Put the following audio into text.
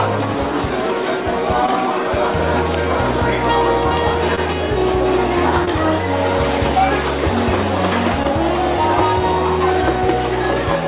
(no speech)